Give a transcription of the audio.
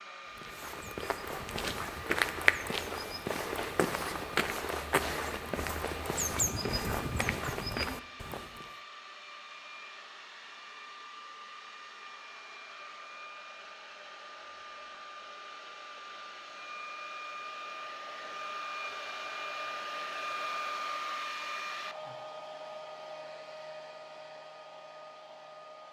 (no speech)